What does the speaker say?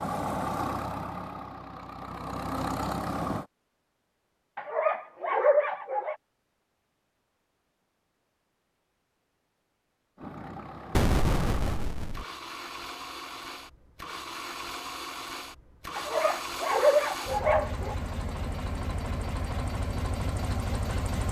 (no speech)